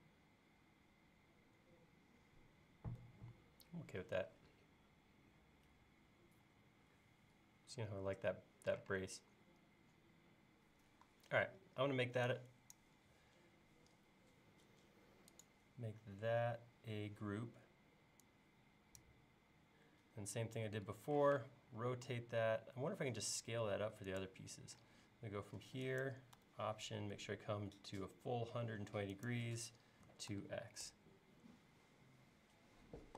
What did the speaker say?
I'm okay with that. See how I like that brace. All right, I'm gonna make that a group. And same thing I did before, rotate that. I wonder if I can just scale that up for the other pieces. I'm gonna go from here, option, make sure I come to a full 120 degrees to X.